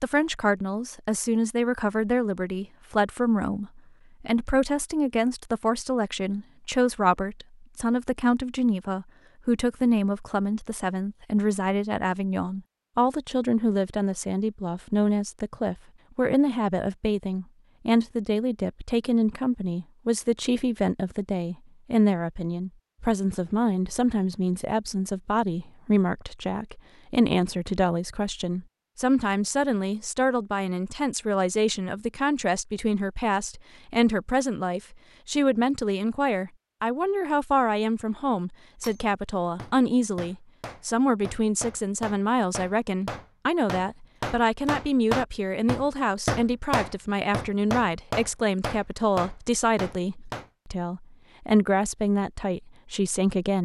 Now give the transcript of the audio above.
The French cardinals, as soon as they recovered their liberty, fled from Rome, and protesting against the forced election, chose Robert, son of the Count of Geneva, who took the name of Clement VII and resided at Avignon. All the children who lived on the sandy bluff known as the Cliff were in the habit of bathing, and the daily dip taken in company was the chief event of the day, in their opinion. "Presence of mind sometimes means absence of body," remarked Jack, in answer to Dolly's question. Sometimes suddenly, startled by an intense realization of the contrast between her past and her present life, she would mentally inquire, "I wonder how far I am from home," said Capitola, uneasily. "Somewhere between 6 and 7 miles, I reckon." "I know that, but I cannot be mewed up here in the old house and deprived of my afternoon ride," exclaimed Capitola, decidedly, and grasping that tight, she sank again